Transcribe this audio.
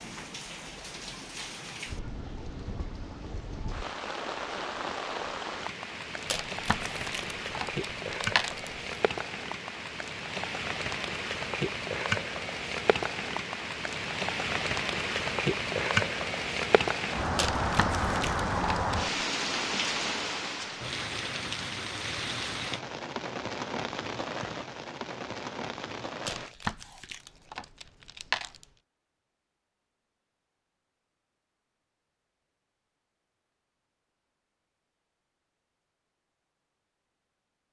(no speech)